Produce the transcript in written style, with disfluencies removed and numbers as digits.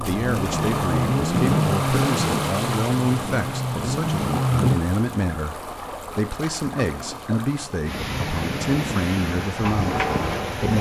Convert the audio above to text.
The air which they breathed was capable of producing all the well-known effects of such an inanimate matter. They placed some eggs and a beefsteak upon a tin frame near the thermometer.